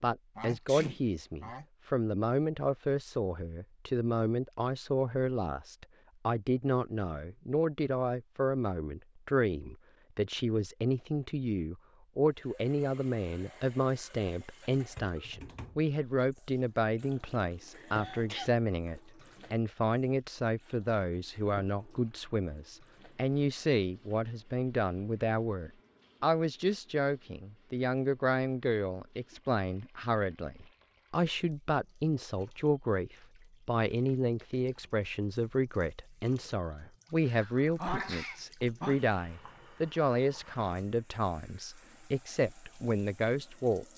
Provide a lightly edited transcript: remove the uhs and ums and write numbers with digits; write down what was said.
But as God hears me, from the moment I first saw her to the moment I saw her last, I did not know, nor did I for a moment dream, that she was anything to you or to any other man of my stamp and station. We had roped in a bathing place after examining it, and finding it safe for those who are not good swimmers, and you see what has been done with our work. I was just joking, the younger Graham girl explained hurriedly. I should but insult your grief by any lengthy expressions of regret and sorrow. We have real picnics every day, the jolliest kind of times, except when the ghost walks